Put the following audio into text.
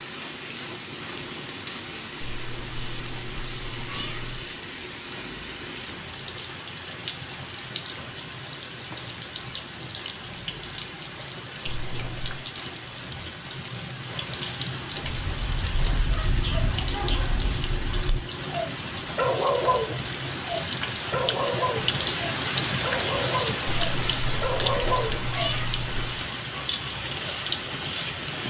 (no speech)